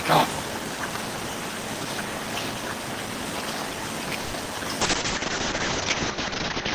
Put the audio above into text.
(no speech)